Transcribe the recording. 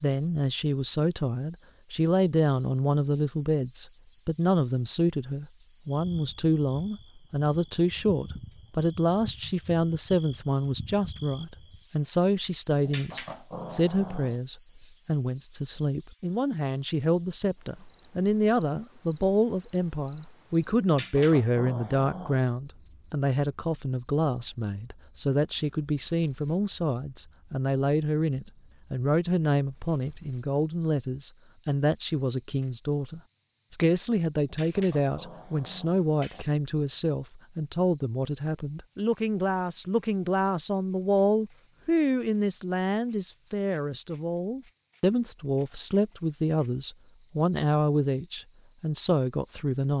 Then, as she was so tired, she lay down on one of the little beds, but none of them suited her. One was too long, another too short, but at last she found the 7th one was just right, and so she stayed in it, said her prayers, and went to sleep. In one hand she held the sceptre, and in the other the ball of empire. We could not bury her in the dark ground, and they had a coffin of glass made, so that she could be seen from all sides, and they laid her in it, and wrote her name upon it in golden letters, and that she was a king's daughter. Scarcely had they taken it out when Snow White came to herself and told them what had happened. Looking glass on the wall, who in this land is fairest of all?" The 7th dwarf slept with the others, 1 hour with each, and so got through the night.